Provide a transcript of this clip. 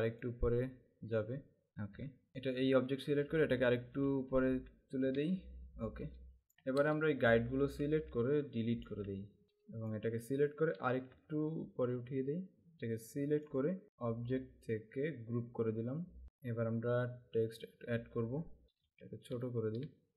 আরেকটু উপরে যাবে। ওকে, এটা এই অবজেক্ট সিলেক্ট করে এটাকে আরেকটু উপরে তুলে দেই। ওকে, এবারে আমরা এই গাইডগুলো সিলেক্ট করে ডিলিট করে দিই এবং এটাকে সিলেক্ট করে আরেকটু উপরে উঠিয়ে দিই। এটাকে সিলেক্ট করে অবজেক্ট থেকে গ্রুপ করে দিলাম। এবার আমরা টেক্সট অ্যাড করব, এটাকে ছোট করে দিই।